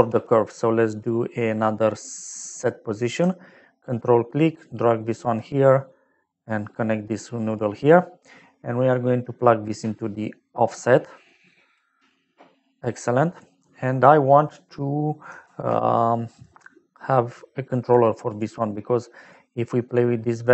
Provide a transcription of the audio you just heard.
of the curve. So let's do another set position. Control click, drag this one here and connect this noodle here. And we are going to plug this into the offset. Excellent. And I want to have a controller for this one, because if we play with this